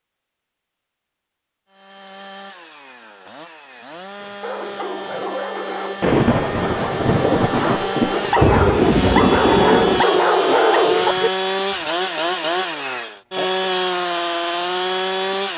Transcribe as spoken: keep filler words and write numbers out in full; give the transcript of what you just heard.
(no speech)